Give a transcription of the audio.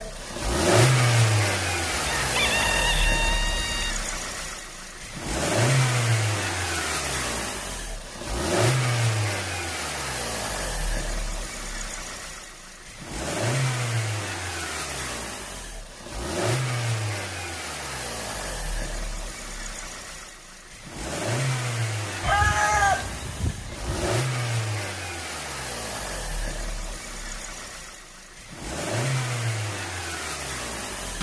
(no speech)